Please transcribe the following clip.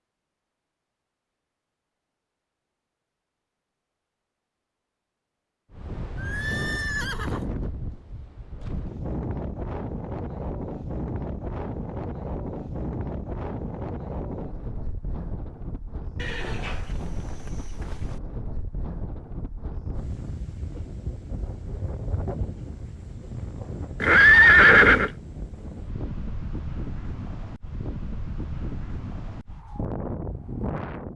(no speech)